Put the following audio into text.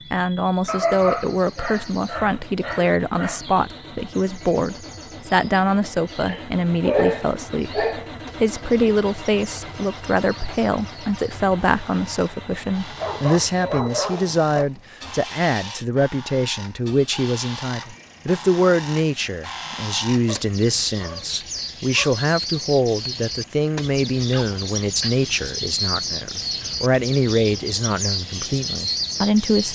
and almost as though it were a personal affront, he declared on the spot that he was bored, sat down on the sofa, and immediately fell asleep. His pretty little face looked rather pale as it fell back on the sofa cushion. And this happiness he desired to add to the reputation to which he was entitled. But if the word nature is used in this sense, we shall have to hold that the thing may be known when its nature is not known, or at any rate is not known completely. Got into his